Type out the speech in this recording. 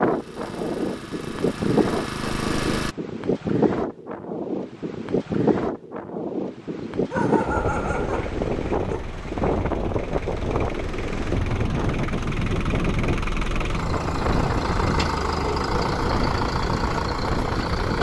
(no speech)